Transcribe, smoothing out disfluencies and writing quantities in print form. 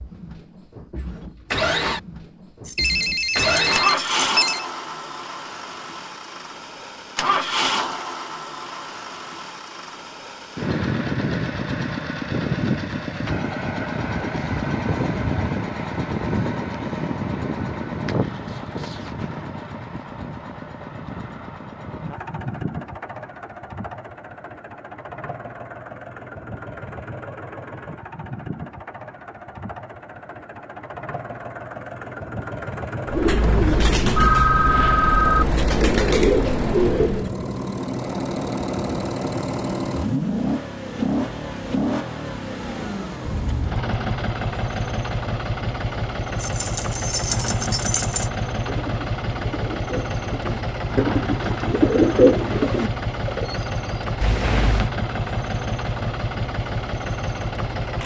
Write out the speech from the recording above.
(no speech)